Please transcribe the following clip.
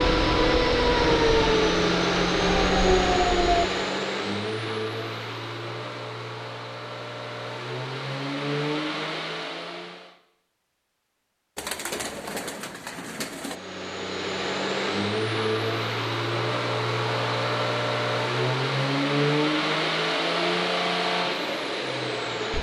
(no speech)